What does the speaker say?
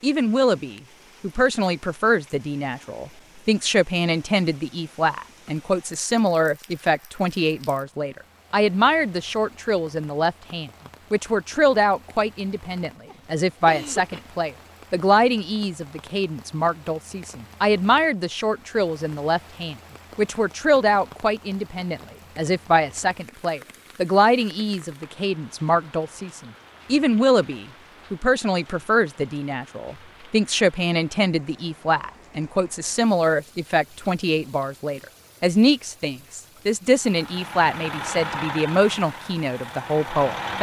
Even Willoughby, who personally prefers the D natural, thinks Chopin intended the E flat and quotes a similar effect 28 bars later. I admired the short trills in the left hand, which were trilled out quite independently, as if by a second player. The gliding ease of the cadence marked dulcissimo. I admired the short trills in the left hand, which were trilled out quite independently, as if by a second player. The gliding ease of the cadence marked dulcissimo. Even Willoughby, who personally prefers the D natural, thinks Chopin intended the E flat and quotes a similar effect 28 bars later. As Niecks thinks, this dissonant E flat may be said to be the emotional keynote of the whole poem.